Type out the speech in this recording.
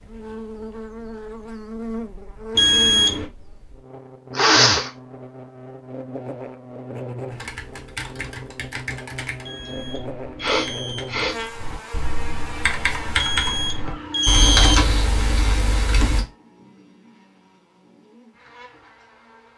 (no speech)